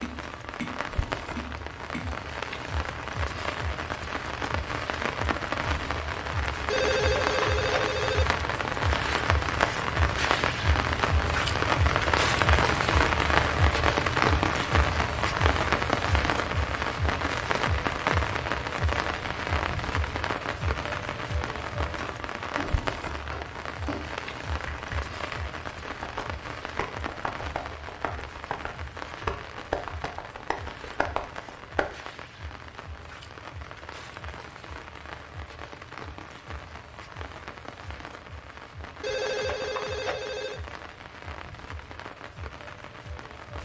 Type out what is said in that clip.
(no speech)